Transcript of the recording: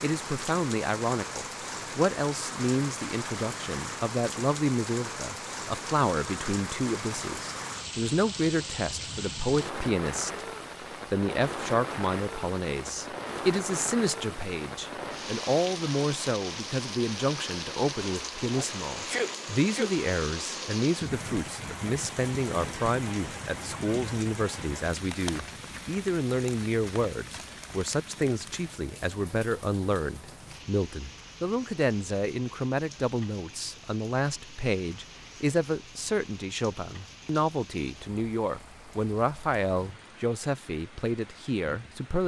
It is profoundly ironical. What else means the introduction of that lovely mazurka, a flower between two abysses? There is no greater test for the poet-pianist than the F-sharp minor Polonaise. It is a sinister page, and all the more so because of the injunction to open with pianissimo. These are the errors, and these are the fruits of misspending our prime youth at schools and universities as we do, either in learning mere words, or such things chiefly as were better unlearned. Milton. The little cadenza in chromatic double notes on the last page is of a certainty Chopin, novelty to New York. When Raphael Josephi played it here, superlative